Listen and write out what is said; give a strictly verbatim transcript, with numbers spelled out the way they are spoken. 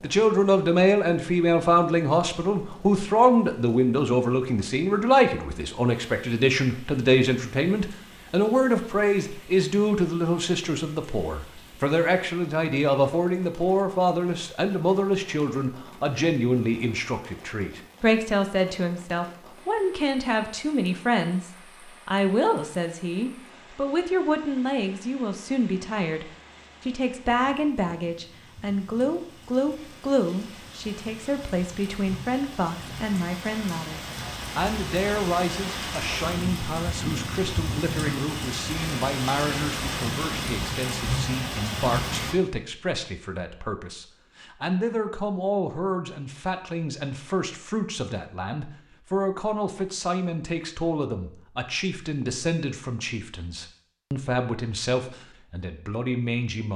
The children of the male and female Foundling Hospital, who thronged the windows overlooking the scene, were delighted with this unexpected addition to the day's entertainment, and a word of praise is due to the Little Sisters of the Poor for their excellent idea of affording the poor, fatherless and motherless children a genuinely instructive treat. Drakestail said to himself, "One can't have too many friends." "I will," says he, "but with your wooden legs you will soon be tired." She takes bag and baggage, and glue, glue, glue, she takes her place between friend Fox and my friend Ladder. And there rises a shining palace whose crystal glittering roof was seen by mariners who traversed the extensive sea in barks built expressly for that purpose. And thither come all herds and fatlings and first fruits of that land, for O'Connell Fitzsimon takes toll of them, a chieftain descended from chieftains. Fab with himself and that bloody mangy